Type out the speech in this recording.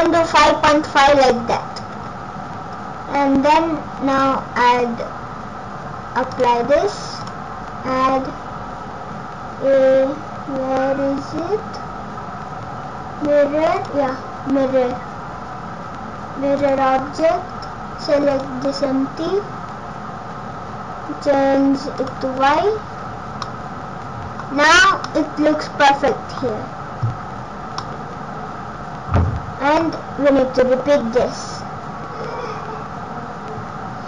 and do 5.5 like that, and then now apply this, add a, where is it, mirror, yeah, mirror object, select this empty, change it to Y. Now it looks perfect here, and we need to repeat this.